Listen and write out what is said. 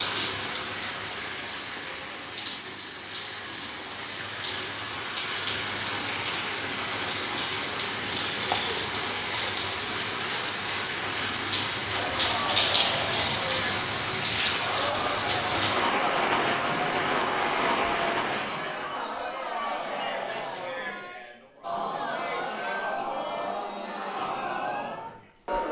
(no speech)